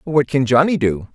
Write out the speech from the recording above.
What can Johnny do?